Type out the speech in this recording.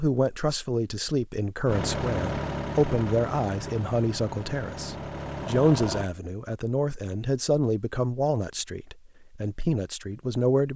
who went trustfully to sleep in Currant Square opened their eyes in Honeysuckle Terrace. Jones's Avenue at the north end had suddenly become Walnut Street, and Peanut Street was nowhere to